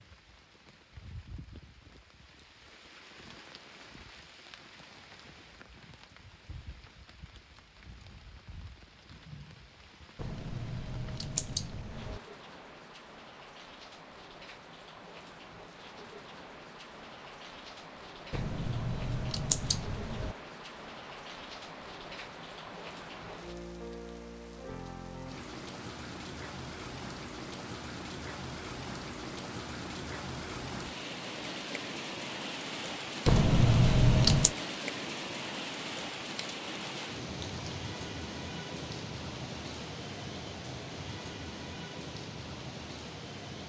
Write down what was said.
(no speech)